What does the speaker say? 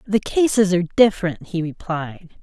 "The cases are different," he replied.